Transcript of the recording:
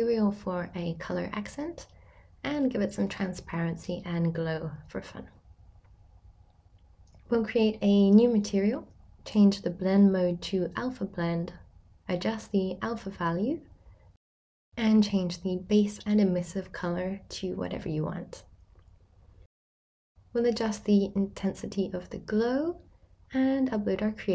material for a color accent and give it some transparency and glow for fun. We'll create a new material, change the blend mode to alpha blend, adjust the alpha value, and change the base and emissive color to whatever you want. We'll adjust the intensity of the glow and upload our creative